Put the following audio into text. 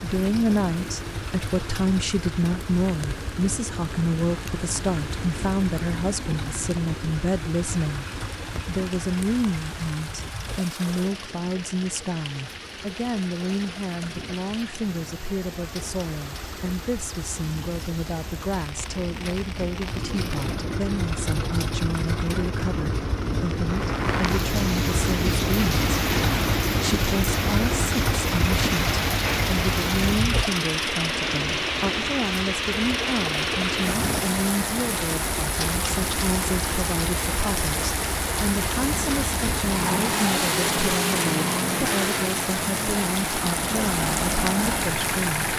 During the night, at what time she did not know, Mrs. Hockin awoke with a start and found that her husband was sitting up in bed listening. There was a moonlight night, and no clouds in the sky. Again the lean hand with long fingers appeared above the soil, and this was seen groping about the grass till it laid hold of the teapot. Then they saw Aunt Joanna go to a cupboard, open it, and return with Sylvia's beans. She placed all 6 on the sheet, and with a lean finger counted them. Aunt Joanna was given an hour and tonight a lean deal-board coffin, such as is provided for paupers, and the handsomest spectrum of white metal was put on the lid. The articles that had belonged to Aunt Joanna upon the first room.